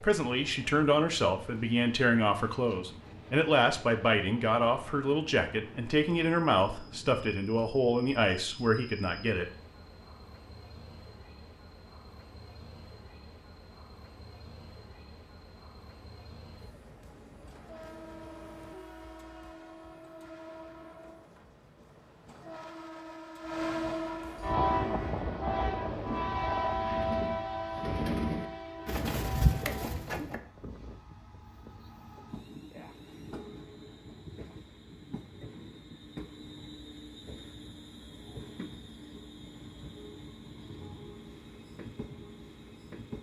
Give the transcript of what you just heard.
Presently she turned on herself and began tearing off her clothes, and at last, by biting, got off her little jacket, and taking it in her mouth, stuffed it into a hole in the ice where he could not get it.